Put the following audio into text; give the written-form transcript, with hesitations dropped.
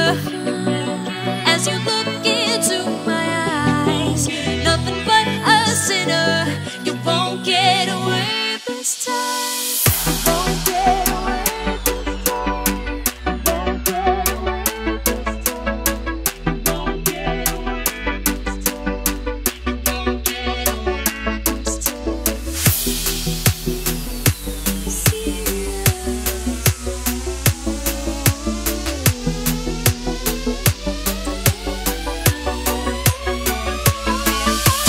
As you look into my eyes, nothing but a sinner. You won't get away this time. You won't get away this time. Won't get away this time. Won't get away this time. Won't get away this